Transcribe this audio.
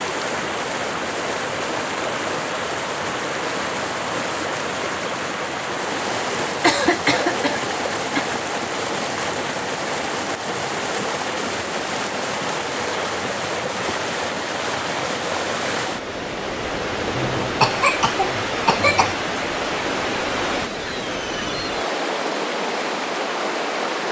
(no speech)